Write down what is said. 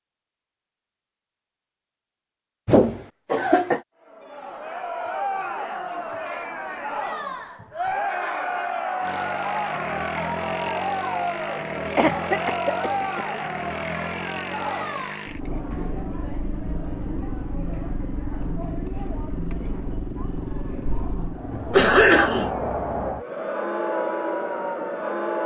(no speech)